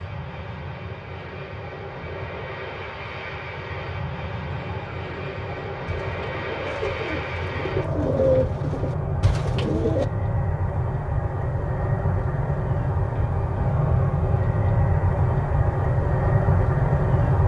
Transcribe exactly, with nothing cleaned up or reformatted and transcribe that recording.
(no speech)